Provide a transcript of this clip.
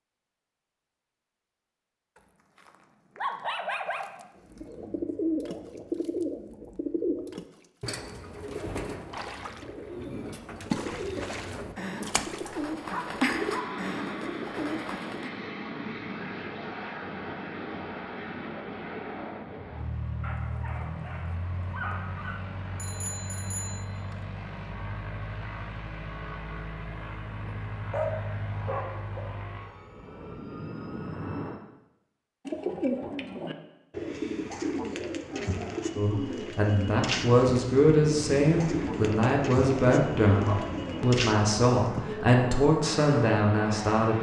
And that was as good as saying the night was about done with my song. And towards sundown I started